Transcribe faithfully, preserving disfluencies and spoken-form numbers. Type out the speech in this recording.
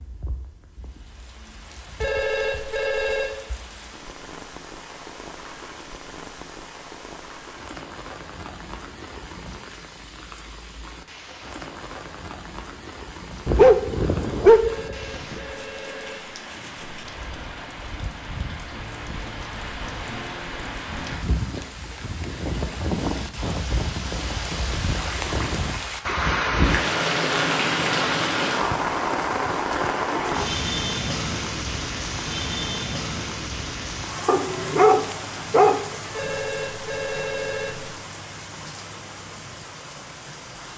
(no speech)